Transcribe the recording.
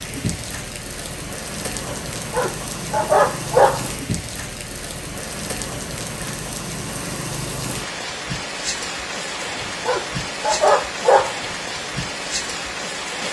(no speech)